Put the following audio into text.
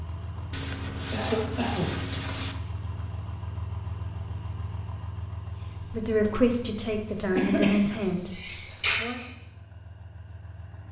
With the request to take the diamond in his hand. What?